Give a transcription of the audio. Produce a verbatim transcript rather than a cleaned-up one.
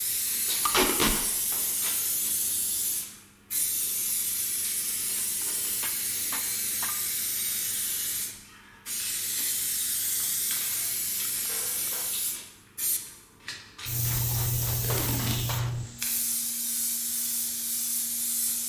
(no speech)